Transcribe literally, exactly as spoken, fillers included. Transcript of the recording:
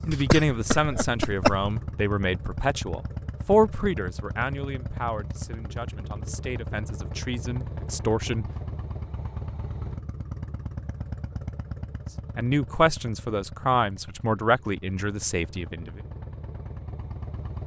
In the beginning of the seventh century of Rome, they were made perpetual. Four praetors were annually empowered to sit in judgment on the state offenses of treason, extortion, and new questions for those crimes which more directly injure the safety of individuals.